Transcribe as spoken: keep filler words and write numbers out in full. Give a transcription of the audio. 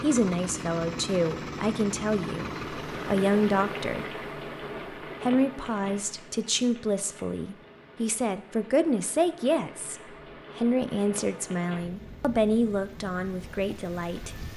He's a nice fellow, too, I can tell you. A young doctor." Henry paused to chew blissfully. He said, "For goodness sake, yes." Henry answered, smiling, while Benny looked on with great delight.